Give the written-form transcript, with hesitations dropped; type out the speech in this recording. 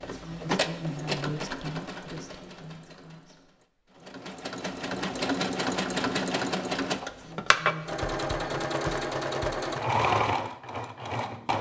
So everything we have roots in just like dance class. Thank you.